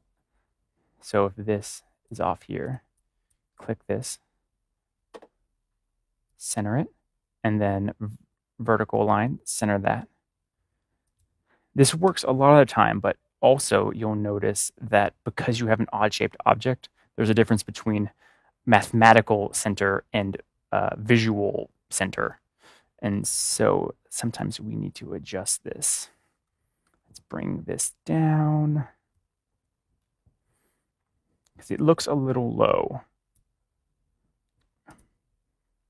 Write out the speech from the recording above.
So if this is off here, click this, center it, and then vertical line, center that. This works a lot of the time, but also you'll notice that because you have an odd-shaped object, there's a difference between mathematical center and visual center. And so sometimes we need to adjust this. Let's bring this down, because it looks a little low.